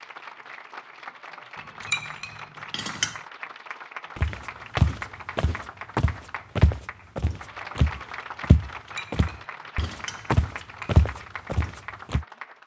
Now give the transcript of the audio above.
(no speech)